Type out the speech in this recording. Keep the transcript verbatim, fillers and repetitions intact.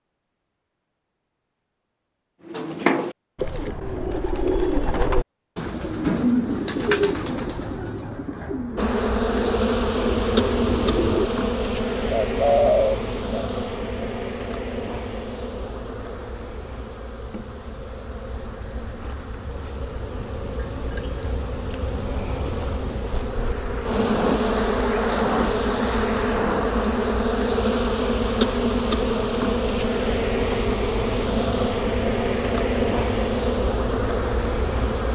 (no speech)